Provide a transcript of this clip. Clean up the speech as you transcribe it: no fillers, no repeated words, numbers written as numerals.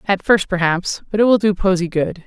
At first perhaps, but it will do Posey good.